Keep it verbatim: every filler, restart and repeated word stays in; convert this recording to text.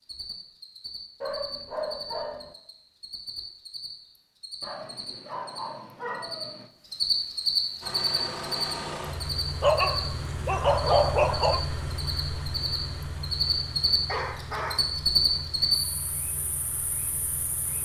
(no speech)